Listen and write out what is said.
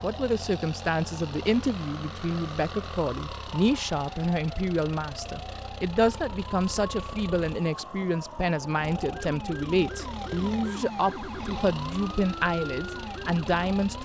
What were the circumstances of the interview between Rebecca Crawley, nee sharp, and her imperial master? It does not become such a feeble and inexperienced pen as mine to attempt to relate. Rouge up to her drooping eyelids, and diamonds